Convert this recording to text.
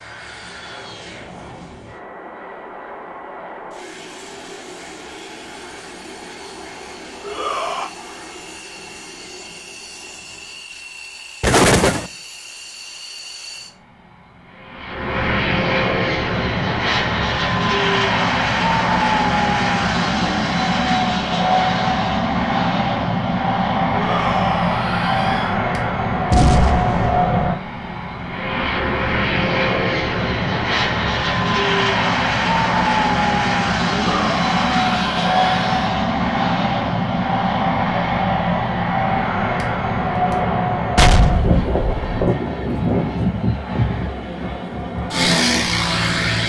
(no speech)